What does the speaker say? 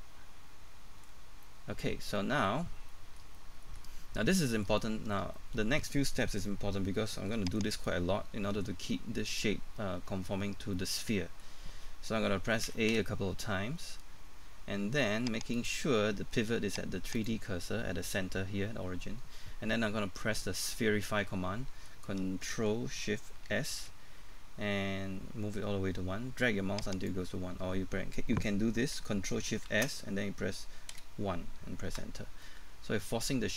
Okay, so now this is important. Now the next few steps is important because I'm going to do this quite a lot in order to keep this shape conforming to the sphere. So I'm going to press A a couple of times, and then making sure the pivot is at the 3D cursor at the center here at origin, and then I'm going to press the spherify command, Control Shift S, and move it all the way to 1. Drag your mouse until it goes to 1, or you can do this, Control Shift S, and then you press 1 and press enter. So you're forcing the